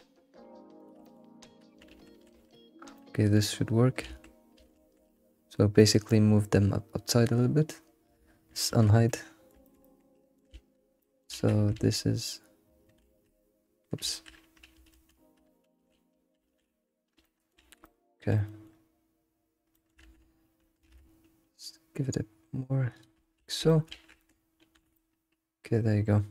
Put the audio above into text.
Okay, this should work. So basically move them up outside a little bit. Let's unhide. So this is, oops. Okay. Let's give it a more, like so. Okay, there you go.